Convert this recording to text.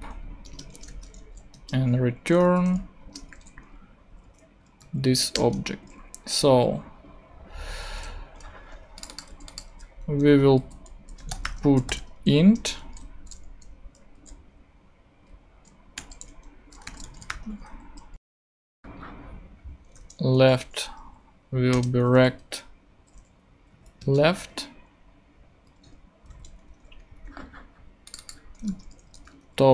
and return this object. So we will put int left will be rect left,